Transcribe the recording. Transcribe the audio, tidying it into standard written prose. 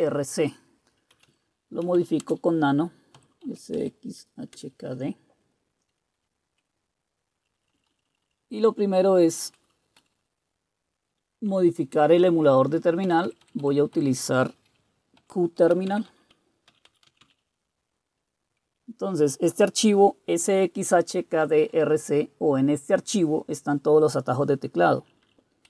RC. Lo modifico con nano SXHKD. Y lo primero es modificar el emulador de terminal. Voy a utilizar QTerminal. Entonces, este archivo SXHKDRC o en este archivo están todos los atajos de teclado.